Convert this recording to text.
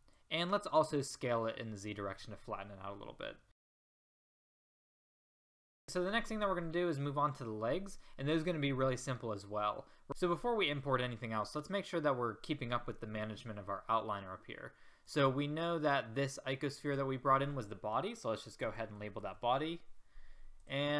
And let's also scale it in the Z direction to flatten it out a little bit. So the next thing that we're going to do is move on to the legs, and those are going to be really simple as well. So before we import anything else, let's make sure that we're keeping up with the management of our outliner up here. So we know that this icosphere that we brought in was the body, so let's just go ahead and label that body. And